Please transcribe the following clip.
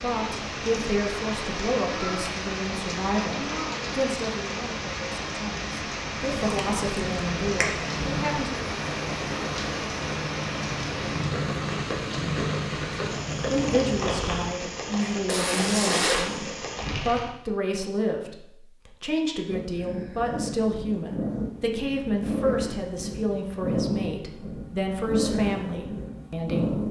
But if they are forced to blow up their civilian survival, goods don't recover sometimes. This philosophy will endure. What happens individuals died, usually living more often, but the race lived. Changed a good deal, but still human. The caveman first had this feeling for his mate, then for his family,